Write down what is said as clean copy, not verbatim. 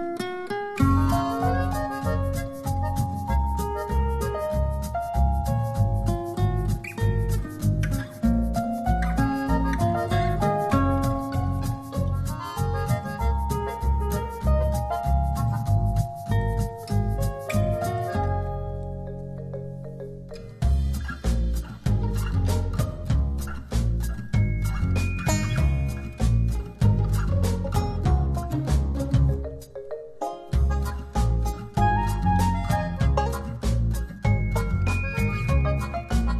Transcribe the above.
(no speech)